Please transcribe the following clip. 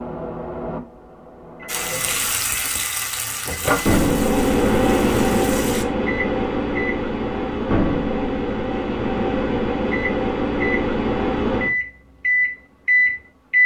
(no speech)